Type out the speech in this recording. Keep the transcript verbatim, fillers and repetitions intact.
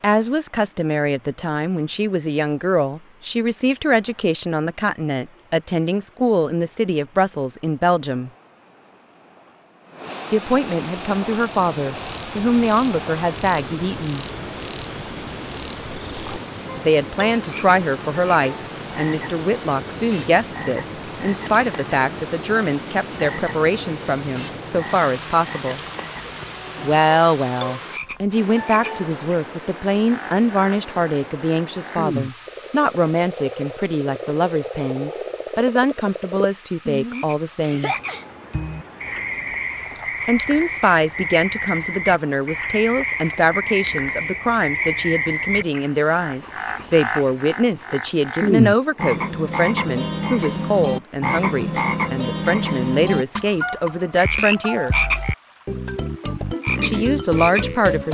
As was customary at the time when she was a young girl, she received her education on the continent, attending school in the city of Brussels in Belgium. The appointment had come through her father, for whom the onlooker had fagged at Eton. They had planned to try her for her life, and Mister Whitlock soon guessed this, in spite of the fact that the Germans kept their preparations from him so far as possible. Well, well, and he went back to his work with the plain, unvarnished heartache of the anxious father, not romantic and pretty like the lover's pangs, but as uncomfortable as toothache all the same. And soon spies began to come to the governor with tales and fabrications of the crimes that she had been committing in their eyes. They bore witness that she had given an overcoat to a Frenchman who was cold and hungry, and the Frenchman later escaped over the Dutch frontier. She used a large part of her